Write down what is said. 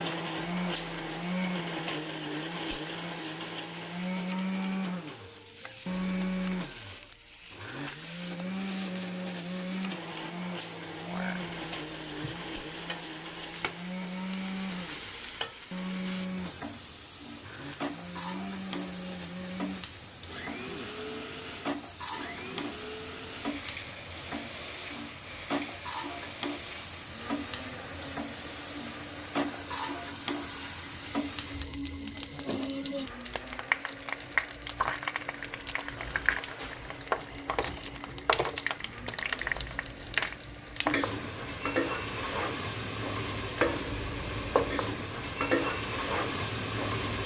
(no speech)